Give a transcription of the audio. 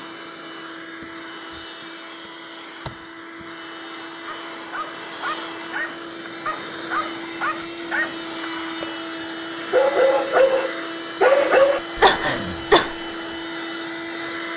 (no speech)